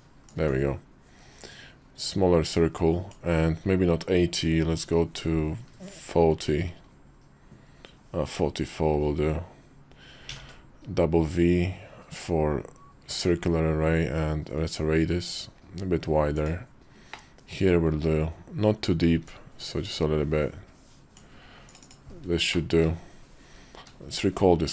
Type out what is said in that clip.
There we go. Smaller circle, and maybe not 80, let's go to 40. 44 will do. Double V for circular array, and let's array this a bit wider. Here will do, not too deep, so just a little bit. This should do. Let's recall this